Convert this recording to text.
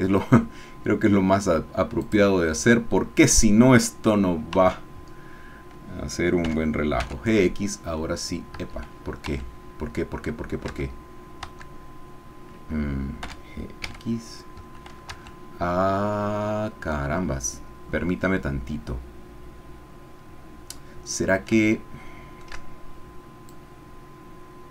Creo que es lo más apropiado de hacer, porque si no, esto no va a ser un buen relajo. GX, ahora sí. Epa, ¿por qué? ¿Por qué? GX. Ah, carambas. Permítame tantito. ¿Será que